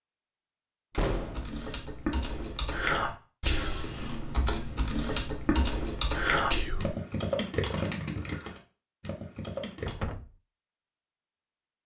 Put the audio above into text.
(no speech)